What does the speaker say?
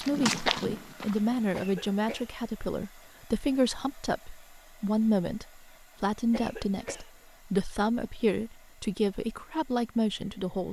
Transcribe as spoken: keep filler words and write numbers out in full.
moving quickly in the manner of a geometric caterpillar, the fingers humped up one moment, flattened up the next. The thumb appeared to give a crab-like motion to the whole.